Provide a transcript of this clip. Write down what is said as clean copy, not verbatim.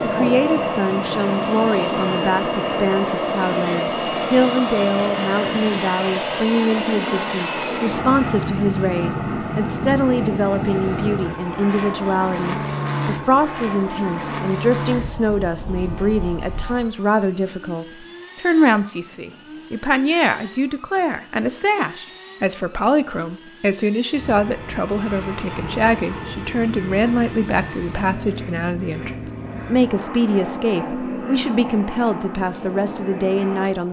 The creative sun shone glorious on the vast expanse of cloudland, hill and dale, mountain and valley springing into existence, responsive to his rays, and steadily developing in beauty and individuality. The frost was intense, and drifting snow dust made breathing at times rather difficult. Turn round, Cece. A panier, I do declare, and a sash. As for Polychrome, as soon as she saw that trouble had overtaken Shaggy, she turned and ran lightly back through the passage and out of the entrance. Make a speedy escape. We should be compelled to pass the rest of the day and night on